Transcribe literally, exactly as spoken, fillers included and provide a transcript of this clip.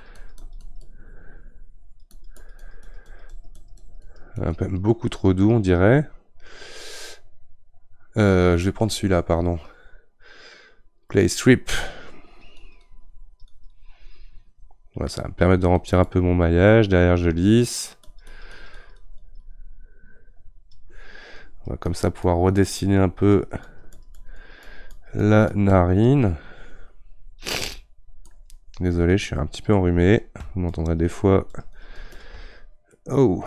Un peu, beaucoup trop doux, on dirait. Euh, je vais prendre celui-là, pardon. Clay Strip. Voilà, ça va me permettre de remplir un peu mon maillage. Derrière, je lisse. On va comme ça pouvoir redessiner un peu la narine. Désolé, je suis un petit peu enrhumé. Vous m'entendrez des fois. Oh!